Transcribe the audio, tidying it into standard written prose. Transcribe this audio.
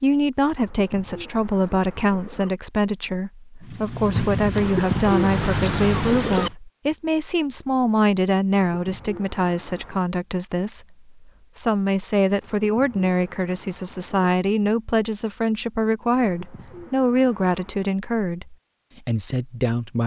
You need not have taken such trouble about accounts and expenditure. Of course, whatever you have done I perfectly approve of. It may seem small-minded and narrow to stigmatize such conduct as this. Some may say that for the ordinary courtesies of society no pledges of friendship are required, no real gratitude incurred. And set down by